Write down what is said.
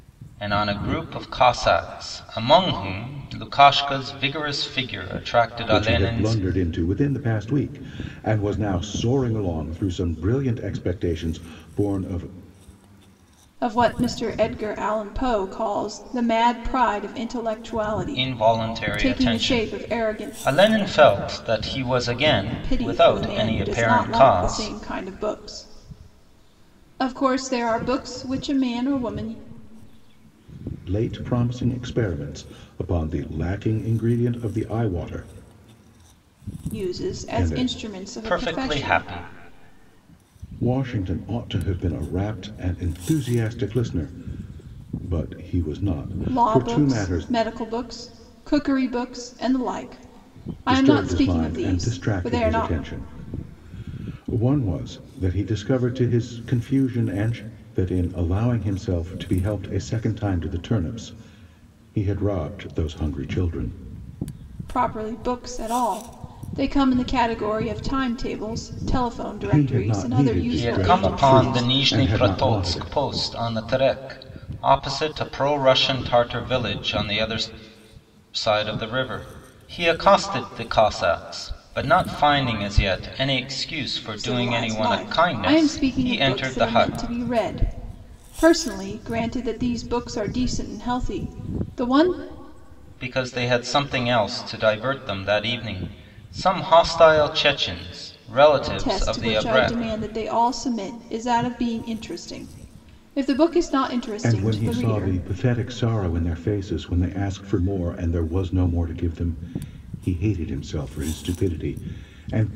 and on a group of Cossacks, among whom Lukashka's vigorous figure attracted Olenin's... Which he had blundered into within the past week, and was now soaring along through some brilliant expectations born of what Mr. Edgar Allan Poe calls the mad pride of intellectuality, involuntary taking attention. The shape of arrogance. Olenin felt that he was again, without any apparent cause, the same kind of books. Of course, there are books which a man or woman... Late promising experiments upon the lacking ingredient of the eye water uses as instruments of a profession. Perfectly happy. Washington ought to have been a rapt and enthusiastic listener, but he was not. Law books, 2 matters, medical books, cookery books, and the like. I am not speaking of these, but they are not. Attention. One was that he discovered to his confusion and that in allowing himself to be helped a second time to the turnips, he had robbed those hungry children. Properly books at all. They come in the category of timetables, telephone directories, and other useful... He had come upon the Nizhny Protolsk post on the Terek, opposite a pro-Russian Tartar village on the other side of the river. He accosted the Cossacks, but not finding as yet any excuse for doing anyone a kindness, he entered the hut. To be read. Personally, granted that these books are decent and healthy, the one... Because they had something else to divert them that evening. Some hostile Chechens, relatives of the Abrev. The test to which I demand that they all submit is that of being interesting. If the book is not interesting to the reader... And when he saw the pathetic sorrow in their faces when they asked for more and there was no more to give them, he hated himself for his stupidity, and